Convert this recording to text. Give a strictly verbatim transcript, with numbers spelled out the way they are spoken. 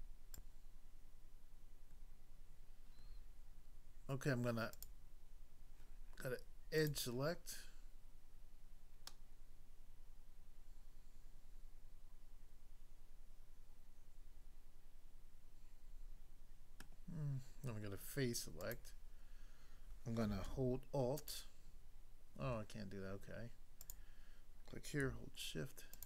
Okay, I'm gonna gotta edge select. Hmm. Then we got a face select. I'm gonna hold Alt. Oh, I can't do that. Okay. Click here, hold Shift,